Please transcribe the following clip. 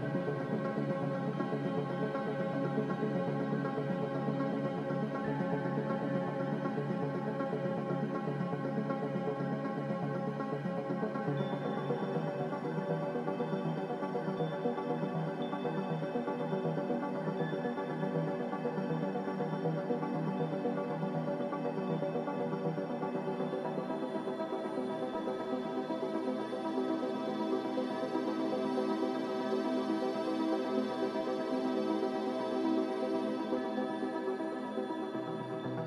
(no speech)